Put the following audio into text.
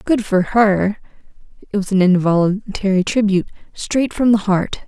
Good for her. It was an involuntary tribute, straight from the heart.